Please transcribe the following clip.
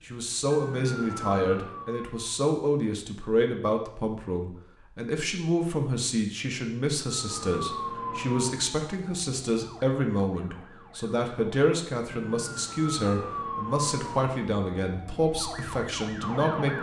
She was so amazingly tired, and it was so odious to parade about the pump room. And if she moved from her seat, she should miss her sisters. She was expecting her sisters every moment, so that her dearest Catherine must excuse her and must sit quietly down again. Thorpe's affection did not make